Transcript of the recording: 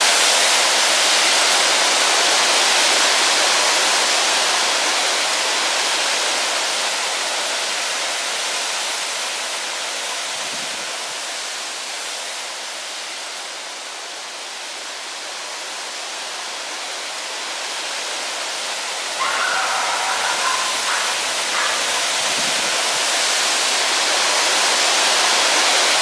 (no speech)